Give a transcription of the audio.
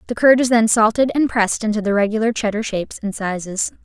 The curd is then salted and pressed into the regular cheddar shapes and sizes.